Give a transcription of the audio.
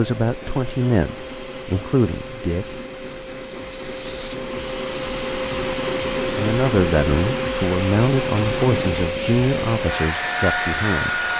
was about 20 men, including Dick and another veteran who were mounted on the horses of junior officers left behind.